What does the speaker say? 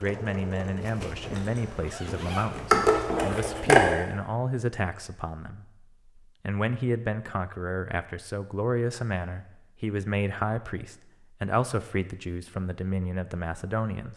great many men in ambush in many places of the mountains, and was superior in all his attacks upon them. And when he had been conqueror after so glorious a manner, he was made high priest, and also freed the Jews from the dominion of the Macedonians.